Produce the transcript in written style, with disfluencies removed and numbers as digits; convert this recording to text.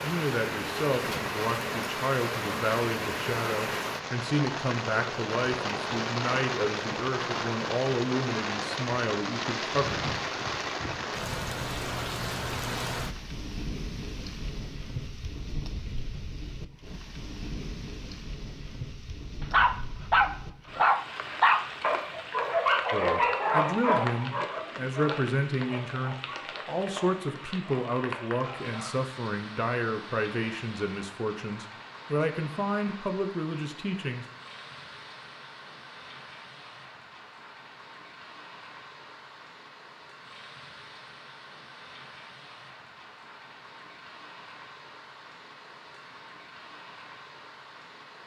Only that yourself have brought your child to the valley of the shadow, and seen it come back to life in sweet night out of the earth with one all-illuminating smile that you could cover. I drilled him as representing, in turn, all sorts of people out of luck and suffering dire privations and misfortunes, where I can find public religious teachings.